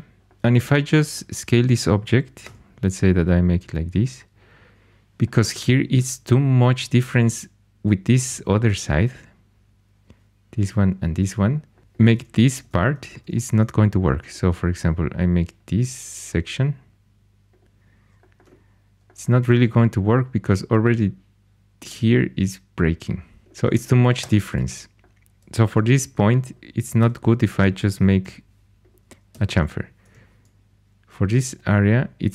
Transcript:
And if I just scale this object, let's say that I make it like this, because here it's too much difference with this other side, this one and this one, make this part is not going to work. So for example, I make this section. It's not really going to work because already here is breaking. So it's too much difference. So for this point, it's not good if I just make a chamfer. For this area, it's